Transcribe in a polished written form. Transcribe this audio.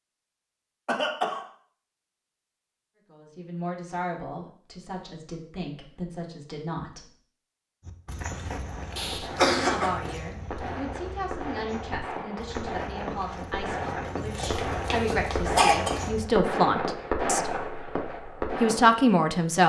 Is even more desirable to such as did think than such as did not. How about you? You would seem to have something on your chest in addition to that Neapolitan ice card, which, I regret to say, you still flaunt. He was talking more to himself.